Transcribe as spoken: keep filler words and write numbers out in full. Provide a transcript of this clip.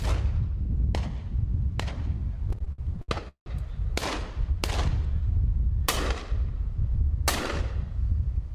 (no speech)